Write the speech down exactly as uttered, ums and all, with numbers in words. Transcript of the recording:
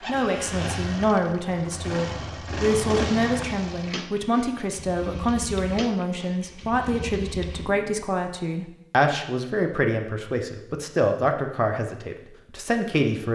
"No, Excellency, no," returned the steward, with a sort of nervous trembling, which Monte Cristo, a connoisseur in all emotions, rightly attributed to great disquietude. Ash was very pretty and persuasive, but still Doctor Carr hesitated. To send Katie for